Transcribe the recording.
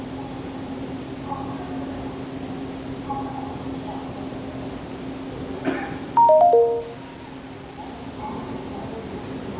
(no speech)